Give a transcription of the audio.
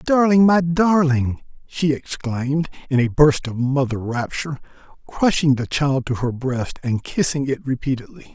"Darling, my darling!" she exclaimed in a burst of mother rapture, crushing the child to her breast and kissing it repeatedly.